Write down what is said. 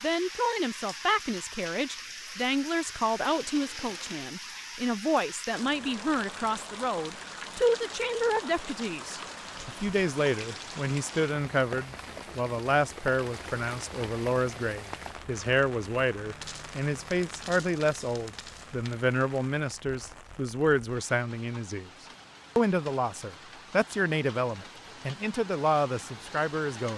Then, throwing himself back in his carriage, Danglars called out to his coachman, in a voice that might be heard across the road, "To the Chamber of Deputies!" A few days later, when he stood uncovered while the last prayer was pronounced over Laura's grave, his hair was whiter, and his face hardly less old than the venerable minister's whose words were sounding in his ears. Go into the law, sir. That's your native element. And into the law the subscriber is going.